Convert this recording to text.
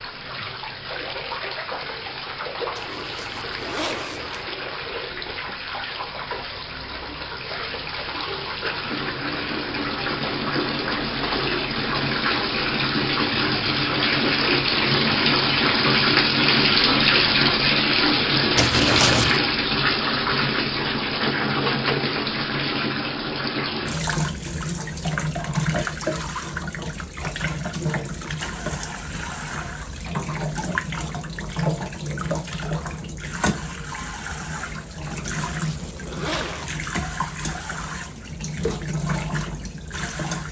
(no speech)